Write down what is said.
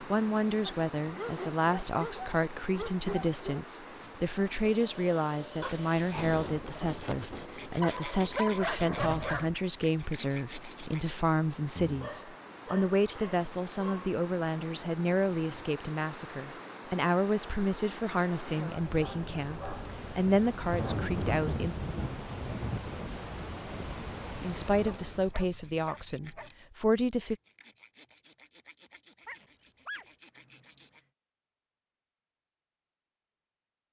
One wonders whether, as the last ox cart creaked into the distance, the fur traders realized that the miner heralded the settler, and that the settler would fence off the hunter's game preserve into farms and cities. On the way to the vessel, some of the overlanders had narrowly escaped a massacre. An hour was permitted for harnessing and breaking camp, and then the carts creaked out. In spite of the slow pace of the oxen, 40 to 50